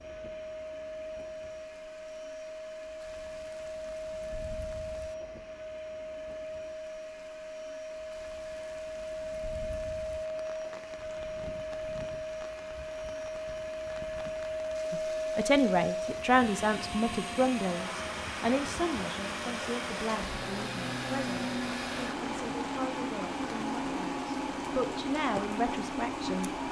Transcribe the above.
At any rate, it drowned his aunt's muttered grumblings, and in some measure concealed the blank present he considered hard work and nothingness, but which now, in retrospection,